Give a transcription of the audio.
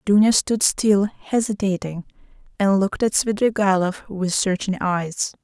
Dunya stood still, hesitating, and looked at Svidrigailov with searching eyes.